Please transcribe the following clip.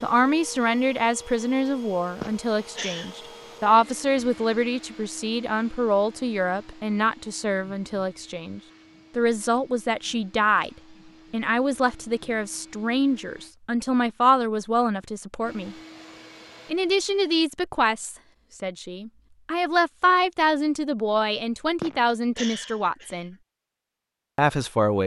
The army surrendered as prisoners of war until exchanged, the officers with liberty to proceed on parole to Europe and not to serve until exchanged. The result was that she died, and I was left to the care of strangers until my father was well enough to support me. "In addition to these bequests," said she, "I have left 5,000 to the boy and 20,000 to Mr. Watson." Half as far away